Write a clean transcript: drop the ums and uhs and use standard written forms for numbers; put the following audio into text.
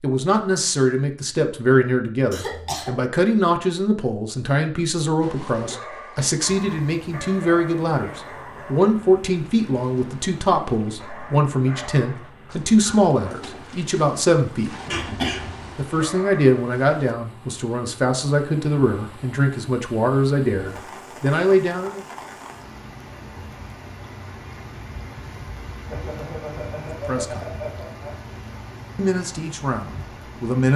It was not necessary to make the steps very near together, and by cutting notches in the poles and tying pieces of rope across, I succeeded in making 2 very good ladders, one 14 feet long with the 2 top poles, one from each tent, and 2 small ladders, each about 7 feet. The first thing I did when I got down was to run as fast as I could to the river and drink as much water as I dared. Then I lay down and pressed 2 minutes to each round, with a minute